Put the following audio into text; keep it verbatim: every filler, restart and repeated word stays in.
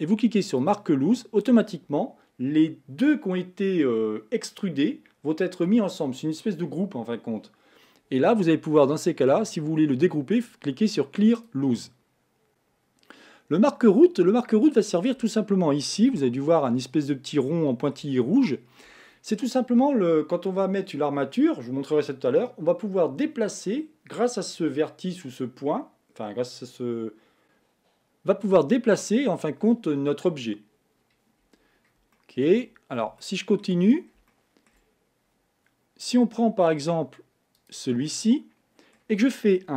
et vous cliquez sur marque loose, automatiquement, les deux qui ont été euh, extrudés vont être mis ensemble. C'est une espèce de groupe en fin de compte. Et là, vous allez pouvoir, dans ces cas-là, si vous voulez le dégrouper, cliquez sur Clear Loose. Le marque-route, le marque-route va servir tout simplement ici. Vous avez dû voir un espèce de petit rond en pointillé rouge. C'est tout simplement, le, quand on va mettre une armature, je vous montrerai ça tout à l'heure, on va pouvoir déplacer, grâce à ce vertice ou ce point, enfin grâce à ce... va pouvoir déplacer en fin de compte notre objet. Ok, alors si je continue, si on prend par exemple celui-ci, et que je fais un